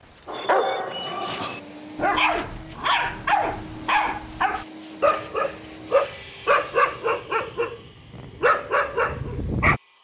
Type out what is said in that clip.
(no speech)